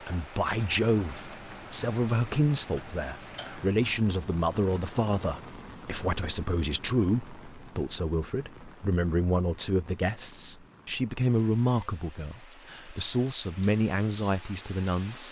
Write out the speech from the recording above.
And by Jove, several of her kinsfolk there, relations of the mother or the father, if what I suppose is true, thought Sir Wilfrid, remembering one or two of the guests. She became a remarkable girl, the source of many anxieties to the nuns,